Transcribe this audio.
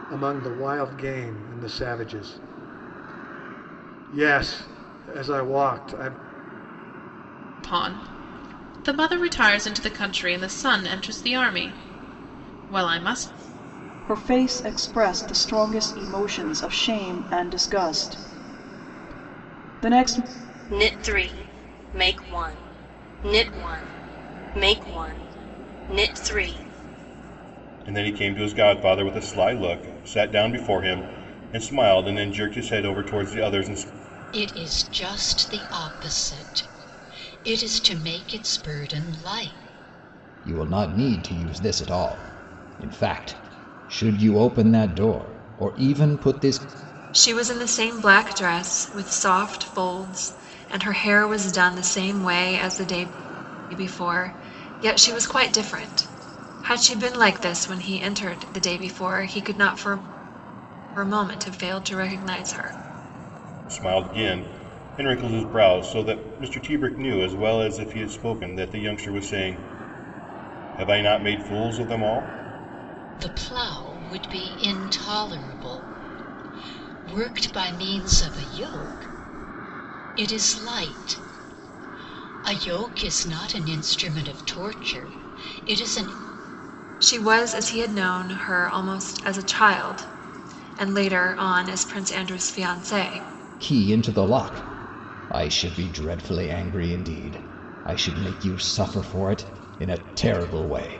among the wild game and the savages. Yes, as I walked, Pawn. The mother retires into the country and the son enters the army. Well, I must... Her face expressed the strongest emotions of shame and disgust. The next... Knit 3, make 1. Knit 1, make 1. Knit 3. And then he came to his godfather with a sly look, sat down before him, and smiled, and then jerked his head over towards the others and... It is just the opposite. It is to make its burden light. You will not need to use this at all. In fact, should you open that door, or even put this... She was in the same black dress, with soft folds, and her hair was done the same way as the day before, yet she was quite different. Had she been like this when he entered the day before, he could not for a moment have failed to recognize her. Smiled again, and wrinkled his brows so that Mr. Tebrick knew as well as if he had spoken that the youngster was saying, "Have I not made fools of them all?" The plough would be intolerable. Worked by means of a yoke, it is light. A yoke is not an instrument of torture. It is an... She was as he had known her almost as a child, and later on as Prince Andrew's fiancée. Key into the lock. I should be dreadfully angry indeed. I should make you suffer for it in a terrible way.